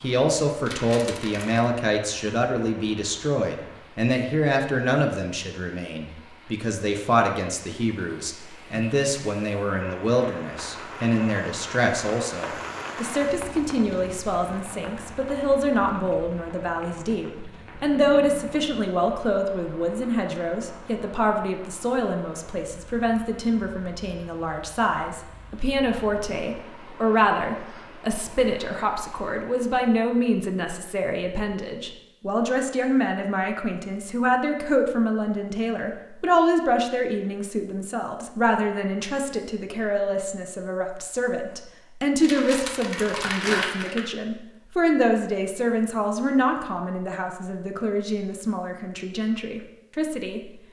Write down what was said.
He also foretold that the Amalekites should utterly be destroyed, and that hereafter none of them should remain, because they fought against the Hebrews, and this when they were in the wilderness, and in their distress also. The surface continually swells and sinks, but the hills are not bold, nor the valleys deep. And though it is sufficiently well clothed with woods and hedgerows, yet the poverty of the soil in most places prevents the timber from attaining a large size. A pianoforte, or rather, a spinet or harpsichord, was by no means a necessary appendage. Well-dressed young men of my acquaintance, who had their coat from a London tailor, would always brush their evening suit themselves, rather than entrust it to the carelessness of a rough servant, and to the risks of dirt and grease in the kitchen. For in those days servants' halls were not common in the houses of the clergy and the smaller country gentry. Electricity,